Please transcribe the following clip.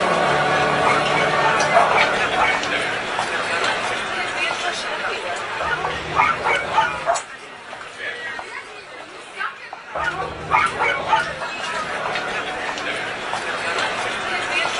(no speech)